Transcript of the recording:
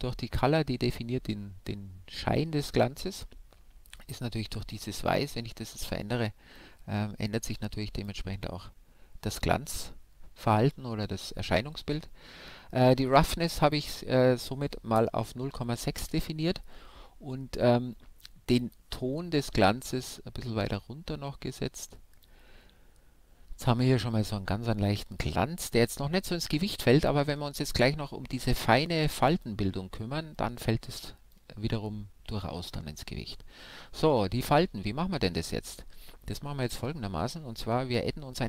durch die Color, die definiert den Schein des Glanzes. Ist natürlich durch dieses Weiß, wenn ich das jetzt verändere, ändert sich natürlich dementsprechend auch das Glanzverhalten oder das Erscheinungsbild. Die Roughness habe ich somit mal auf 0,6 definiert und den Ton des Glanzes ein bisschen weiter runter noch gesetzt. Jetzt haben wir hier schon mal so einen ganz leichten Glanz, der jetzt noch nicht so ins Gewicht fällt, aber wenn wir uns jetzt gleich noch um diese feine Faltenbildung kümmern, dann fällt es wiederum durchaus dann ins Gewicht. So, die Falten, wie machen wir denn das jetzt? Das machen wir jetzt folgendermaßen, und zwar wir adden uns ein